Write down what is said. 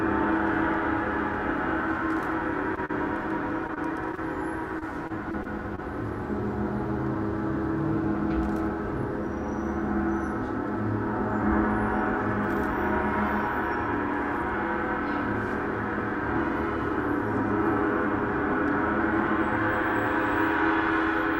(no speech)